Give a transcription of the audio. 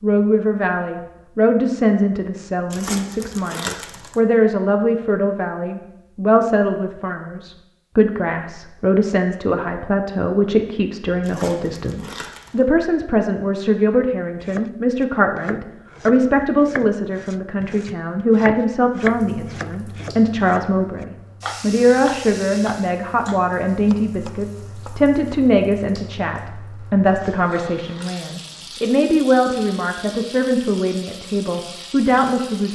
Rogue River Valley. Road descends into the settlement in 6 miles, where there is a lovely fertile valley, well settled with farmers. Good grass. Road ascends to a high plateau, which it keeps during the whole distance. The persons present were Sir Gilbert Harrington, Mr. Cartwright, a respectable solicitor from the country town who had himself drawn the instrument, and Charles Mowbray. Madeira, sugar, nutmeg, hot water, and dainty biscuits tempted to negus and to chat, and thus the conversation ran. It may be well to remark that the servants were waiting at table, who doubtless